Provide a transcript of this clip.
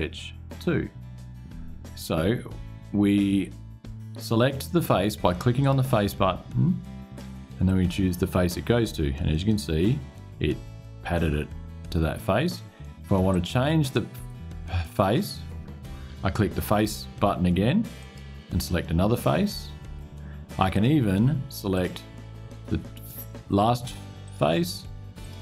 pitch 2. So we select the face by clicking on the face button, and then we choose the face it goes to. And as you can see, it padded it to that face. If I want to change the face, I click the face button again and select another face. I can even select the last face